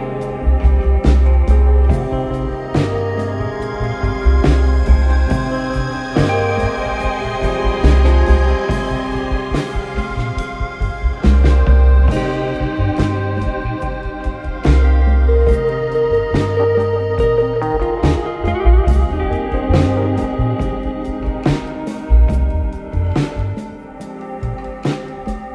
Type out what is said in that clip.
(no speech)